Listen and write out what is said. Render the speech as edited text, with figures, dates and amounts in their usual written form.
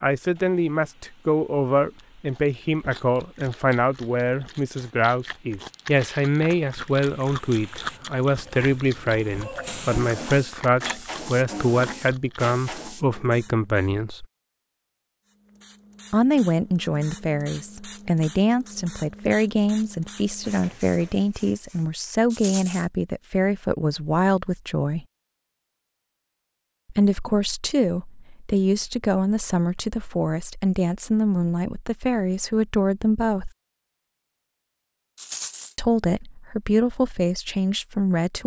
I certainly must go over and pay him a call and find out where Mrs. Grouse is. Yes, I may as well own to it. I was terribly frightened, but my first thoughts were as to what had become of my companions. On they went and joined the fairies, and they danced and played fairy games and feasted on fairy dainties and were so gay and happy that Fairyfoot was wild with joy. And of course, too, they used to go in the summer to the forest and dance in the moonlight with the fairies who adored them both. Told it, her beautiful face changed from red to